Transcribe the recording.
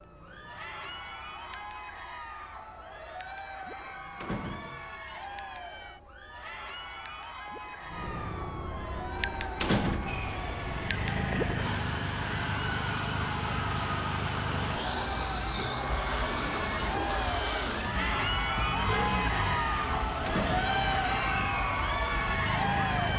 (no speech)